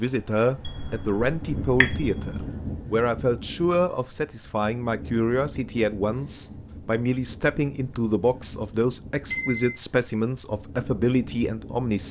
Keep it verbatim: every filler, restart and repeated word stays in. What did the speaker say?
visitor at the Rantipole Theatre, where I felt sure of satisfying my curiosity at once by merely stepping into the box of those exquisite specimens of affability and omniscience